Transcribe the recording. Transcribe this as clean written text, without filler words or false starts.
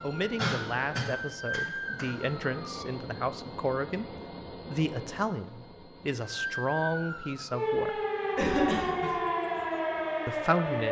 Omitting the last episode, the entrance into the House of Corrigan, the Italian is a strong piece of work. The fountainhead